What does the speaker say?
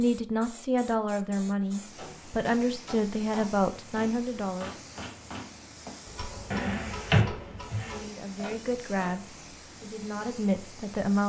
They did not see a dollar of their money, but understood they had about $900. They made a very good grab. They did not admit that the amount